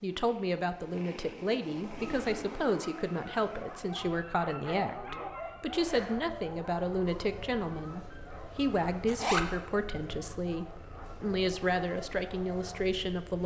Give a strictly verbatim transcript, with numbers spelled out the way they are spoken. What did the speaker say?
You told me about the lunatic lady, because I suppose you could not help it, since you were caught in the act. But you said nothing about a lunatic gentleman." He wagged his finger portentously. "Only as rather a striking illustration of the